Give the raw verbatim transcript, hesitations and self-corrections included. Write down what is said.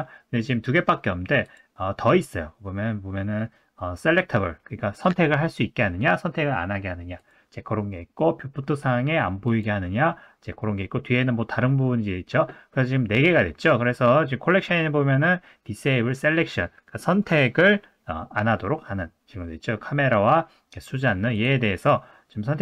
근데 지금 두 개밖에 없는데 어, 더 있어요. 보면 보면은 어, selectable, 그러니까 선택을 할 수 있게 하느냐, 선택을 안 하게 하느냐, 이제 그런 게 있고, 뷰포트 상에 안 보이게 하느냐, 이제 그런 게 있고, 뒤에는 뭐 다른 부분이 있죠. 그래서 지금 네 개가 됐죠. 그래서 지금 컬렉션에 보면은 disable selection, 그러니까 선택을 어, 안 하도록 하는 지금 있죠. 카메라와 수지 않는 얘에 대해서 지금 선택